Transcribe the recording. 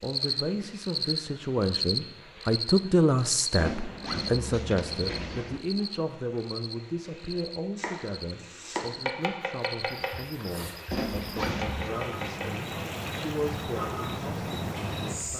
On the basis of this situation, I took the last step and suggested that the image of the woman would disappear altogether and would not trouble him anymore, and that rather she was going to